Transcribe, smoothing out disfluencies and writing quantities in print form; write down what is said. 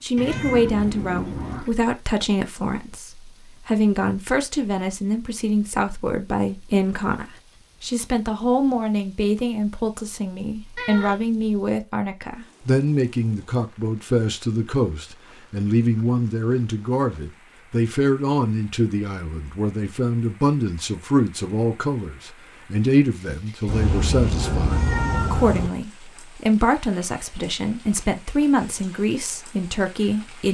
She made her way down to Rome without touching at Florence, having gone first to Venice and then proceeding southward by Ancona. She spent the whole morning bathing and poulticing me and rubbing me with arnica. Then making the cockboat fast to the coast, and leaving one therein to guard it, they fared on into the island, where they found abundance of fruits of all colors, and ate of them till they were satisfied. Accordingly, embarked on this expedition, and spent 3 months in Greece, in Turkey,